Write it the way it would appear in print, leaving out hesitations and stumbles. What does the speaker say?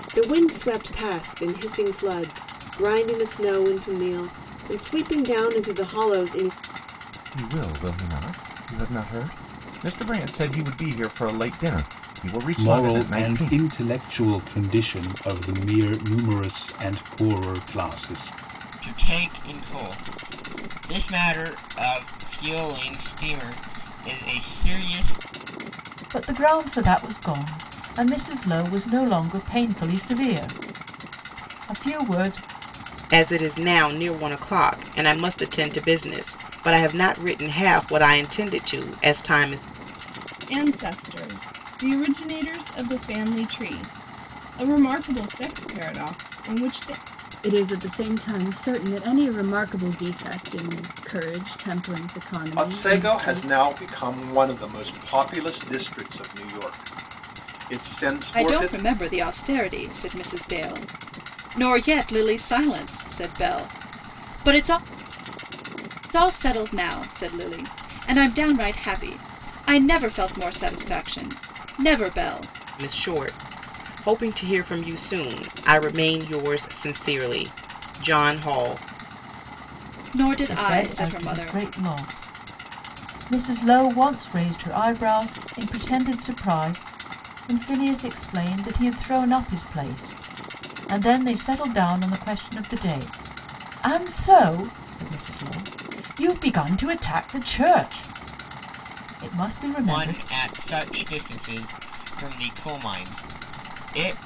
The wind swept past in hissing floods, grinding the snow into meal, and sweeping down into the hollows in... He will he not? You have not heard? Mr. Brant said he would be here for a late dinner. He will reach London at 19. Moral and intellectual condition of the mere numerous and poorer classes. To tank in coal. This matter of fueling steamer is a serious... But the ground for that was gone, and Mrs. Lowe was no longer painfully severe. A few words... As it is now near 1 o'clock, and I must attend to business, but I have not written half what I intended to, as time is... Ancestors, the originators of the family tree. A remarkable sex paradox in which It is at the same time certain that any remarkable defect in courage, temperance, economy... Otsego has now become one of the most populous districts of New York. It sends forth... I don't remember the austerity, said Mrs. Dale. Nor yet Lily's silence, said Belle. But it's all settled now, said Lily, and I'm downright happy. I never felt more satisfaction. Never, Belle. Miss Short, hoping to hear from you soon, I remain yours sincerely, John Hall. Nor did I, said her mother. Great loss. Mrs. Lowe once raised her eyebrows in pretended surprise, and Phineas explained that he had thrown up his place. And then they settled down on the question of the day. And so, said Mrs. Lowe, you've begun to attack the church. It must be remembered... One at such distances from the coal mines. It